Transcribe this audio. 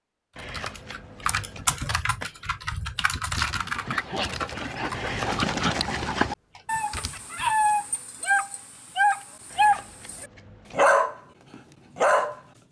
(no speech)